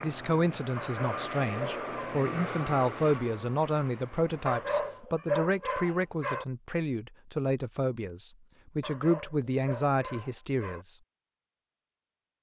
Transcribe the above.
This coincidence is not strange, for infantile phobias are not only the prototypes, but the direct prerequisite and prelude to later phobias, which are grouped with the anxiety hysterias.